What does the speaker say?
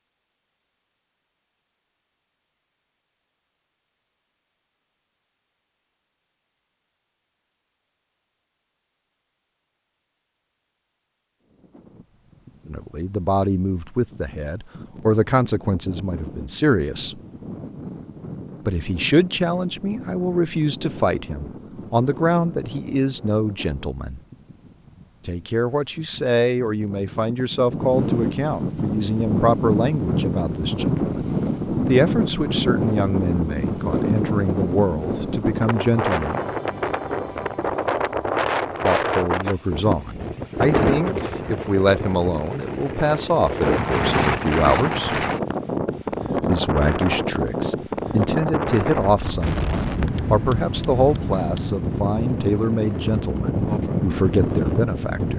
Notably, the body moved with the head, or the consequences might have been serious. But if he should challenge me, I will refuse to fight him, on the ground that he is no gentleman. Take care what you say, or you may find yourself called to account for using improper language about this gentleman. The efforts which certain young men make on entering the world to become gentlemen, thoughtful lookers-on, I think, if we let him alone, it will pass off in the course of a few hours. His waggish tricks, intended to hit off someone, or perhaps the whole class of fine tailor-made gentlemen who forget their benefactor.